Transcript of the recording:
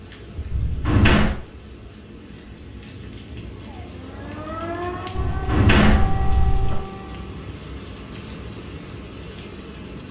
(no speech)